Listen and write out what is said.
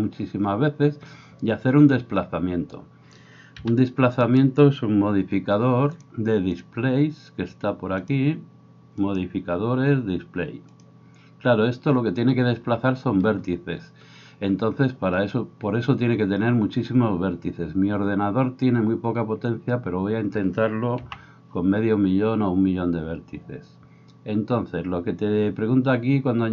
muchísimas veces y hacer un desplazamiento. Un desplazamiento es un modificador de displays que está por aquí, modificadores display. Claro, esto lo que tiene que desplazar son vértices, entonces por eso tiene que tener muchísimos vértices. Mi ordenador tiene muy poca potencia, pero voy a intentarlo con 500.000 o 1 millón de vértices. Entonces lo que te pregunta aquí cuando